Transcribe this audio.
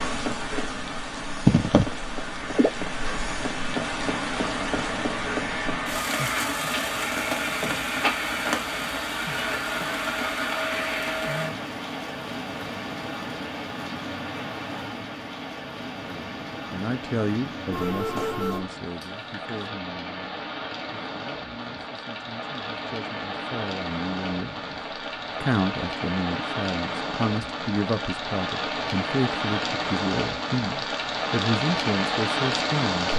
And I tell you, as a message from my Savior, before him, count after a moment's silence, promised to give up his project and faithfully keep his word, that his influence was so strong